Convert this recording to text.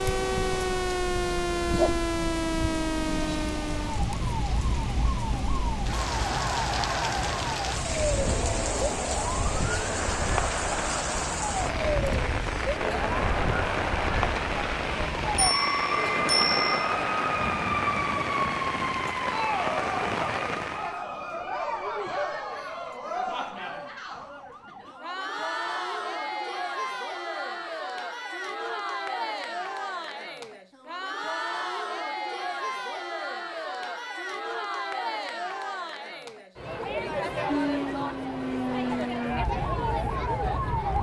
(no speech)